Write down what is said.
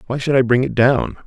Why should I bring it down?